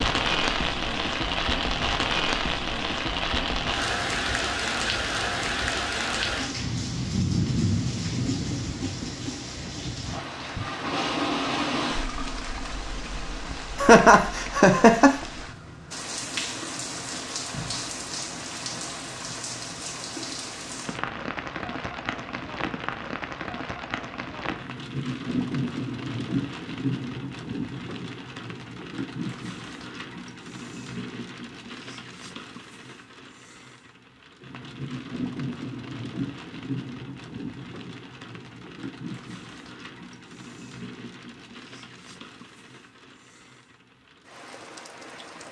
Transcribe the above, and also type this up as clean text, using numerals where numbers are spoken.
(no speech)